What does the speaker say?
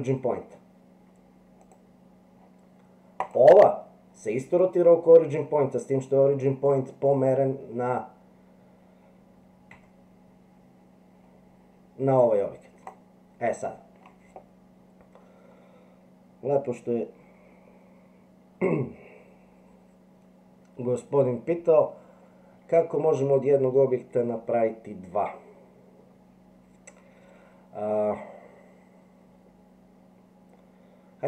origin point. Ova se isto rotira oko origin pointa, s tim što je origin point pomeren na ovaj objekat. Sad. Lepo što je gospodin pitao kako možemo od jednog objekta napraviti dva.